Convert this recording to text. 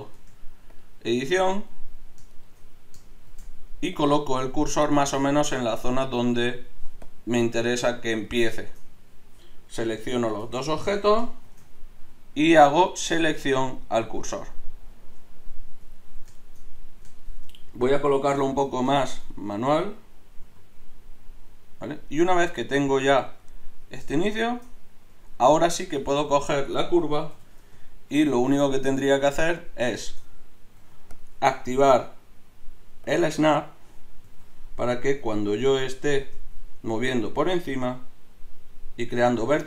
edición y coloco el cursor más o menos en la zona donde me interesa que empiece. Selecciono los dos objetos y hago selección al cursor. Voy a colocarlo un poco más manual, ¿vale? Y una vez que tengo ya este inicio, ahora sí que puedo coger la curva y lo único que tendría que hacer es activar el snap para que cuando yo esté moviendo por encima y creando vértices